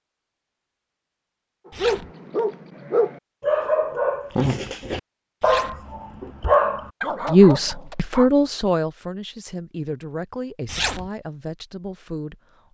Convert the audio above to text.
Use: a fertile soil furnishes him either directly a supply of vegetable food